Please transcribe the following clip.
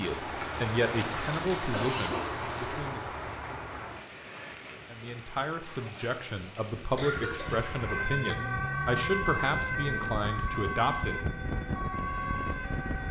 field, and yet a tenable position between and the entire subjection of the public expression of opinion, I should perhaps be inclined to adopt it.